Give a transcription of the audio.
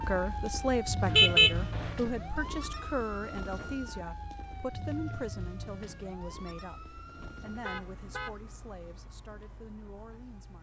Kerr, the slave speculator, who had purchased Kerr and Althesa, put them in prison until his gang was made up, and then, with his 40 slaves, started for the New Orleans market.